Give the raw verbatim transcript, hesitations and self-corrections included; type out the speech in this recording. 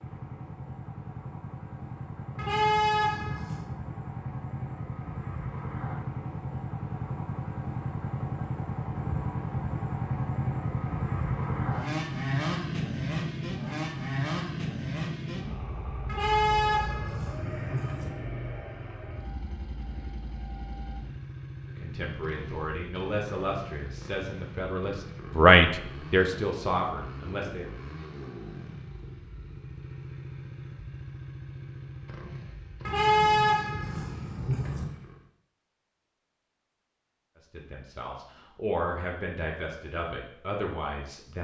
Contemporary authority, no less illustrious, says in the Federalist, right, they're still sovereign, unless they... divested themselves, or have been divested of it. Otherwise, that